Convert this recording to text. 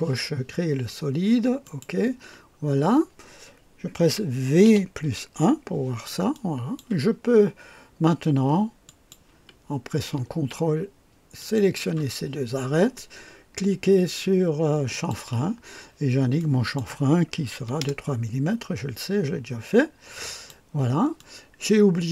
poche créer le solide, ok, voilà. Je presse V plus 1 pour voir ça, voilà. Je peux maintenant, en pressant CTRL, sélectionner ces deux arêtes, cliquer sur chanfrein, et j'indique mon chanfrein qui sera de 3 mm, je le sais, je l'ai déjà fait. Voilà. J'ai oublié